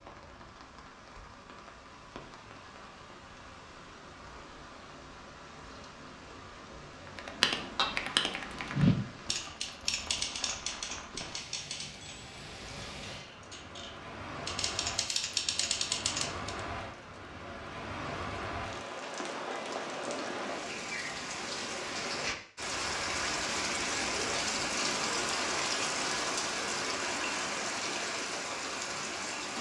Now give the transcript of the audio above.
(no speech)